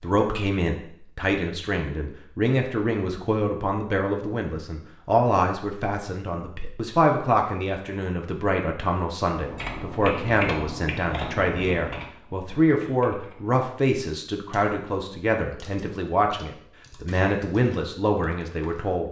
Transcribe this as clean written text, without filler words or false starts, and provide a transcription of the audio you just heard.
The rope came in, tight and strained, and ring after ring was coiled upon the barrel of the windlass, and all eyes were fastened on the pit. It was 5 o'clock in the afternoon of the bright autumnal Sunday before a candle was sent down to try the air, while 3 or 4 rough faces stood crowded close together, attentively watching it, the man at the windlass lowering as they were told.